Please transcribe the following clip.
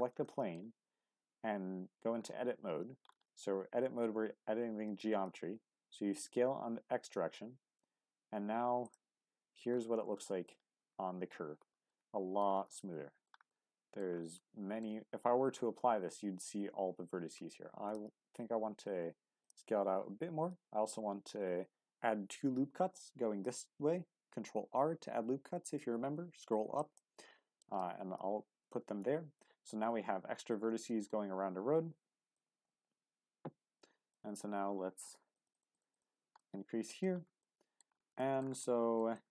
select a plane and go into edit mode. So edit mode, we're editing geometry. So you scale on the X direction, and now here's what it looks like on the curve. A lot smoother. There's many, if I were to apply this, you'd see all the vertices here. I think I want to scale it out a bit more. I also want to add 2 loop cuts going this way. Control R to add loop cuts, if you remember. Scroll up, and I'll put them there. So now we have extra vertices going around a road. And so now let's increase here. And so